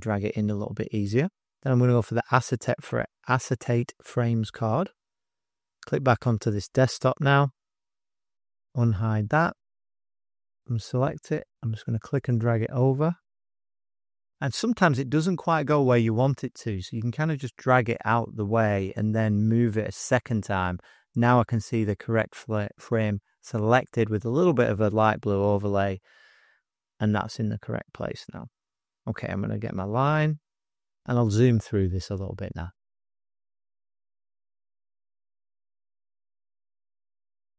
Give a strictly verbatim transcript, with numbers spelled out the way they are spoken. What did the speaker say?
drag it in a little bit easier. Then I'm going to go for the acetate, for acetate frames card. Click back onto this desktop now. Unhide that. And select it. I'm just going to click and drag it over. And sometimes it doesn't quite go where you want it to. So you can kind of just drag it out the way and then move it a second time. Now I can see the correct frame selected with a little bit of a light blue overlay. And that's in the correct place now. Okay, I'm going to get my line. And I'll zoom through this a little bit now.